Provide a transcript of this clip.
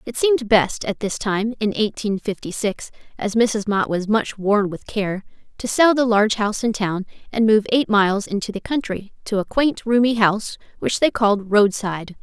It seemed best at this time, in 1856, as Mrs. Mott was much worn with care, to sell the large house in town and move 8 miles into the country to a quaint, roomy house which they called Roadside.